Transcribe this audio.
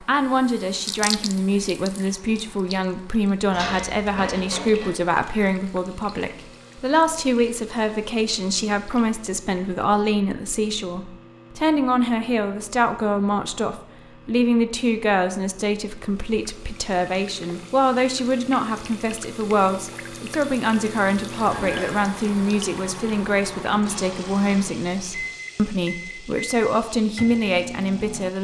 Anne wondered as she drank in the music whether this beautiful young prima donna had ever had any scruples about appearing before the public. The last 2 weeks of her vacation she had promised to spend with Arlene at the seashore. Turning on her heel, the stout girl marched off, leaving the two girls in a state of complete perturbation, while though she would not have confessed it for worlds, the throbbing undercurrent of heartbreak that ran through the music was filling Grace with unmistakable homesickness. Company, which so often humiliate and embitter the